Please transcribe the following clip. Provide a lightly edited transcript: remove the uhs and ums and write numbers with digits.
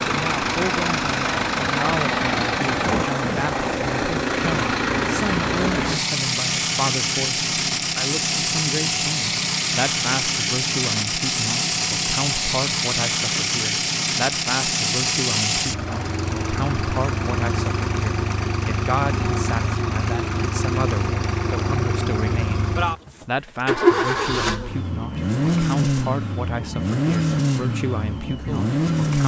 Yeah, programs and technology include performance applications that come with some good and some bad, of course. I look for some great things. That fast virtue I am speaking of, or counterpart what I suffer here. That fast virtue I am speaking of, or counterpart what I suffer here. If God can satisfy that in some other way, though hunger still remain. Bravo. That fast virtue I impute not, or counterpart what I suffer here. Virtue I impute not, or